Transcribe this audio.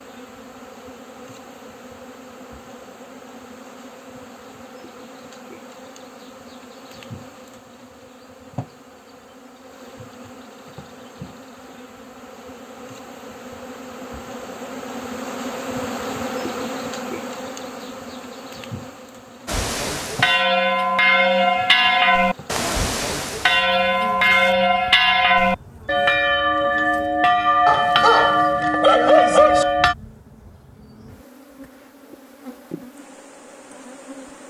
(no speech)